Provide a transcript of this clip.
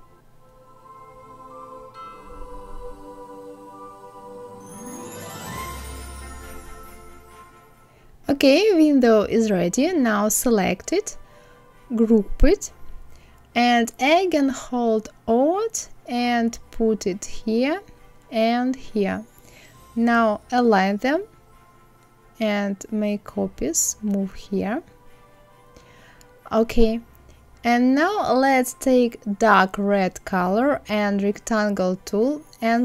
Okay, window is ready. Now select it, group it, and again hold Alt and put it here and here. Now align them and make copies, move here. Okay, and now let's take dark red color and rectangle tool and